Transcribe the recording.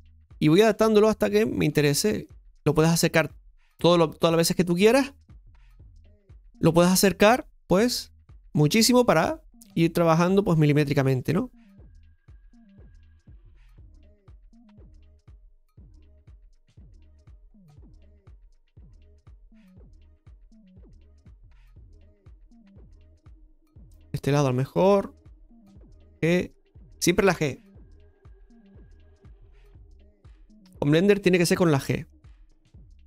Y voy adaptándolo hasta que me interese. Lo puedes acercar todas las veces que tú quieras. Lo puedes acercar, pues, muchísimo para ir trabajando, pues, milimétricamente, ¿no? Este lado a lo mejor. G. Siempre la G. Con Blender tiene que ser con la G.